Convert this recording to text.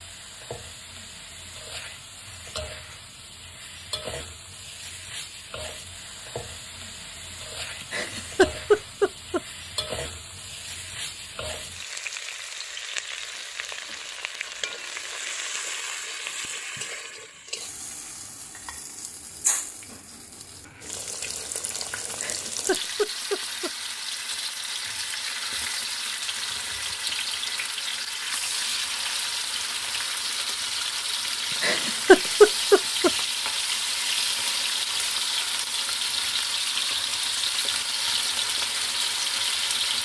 (no speech)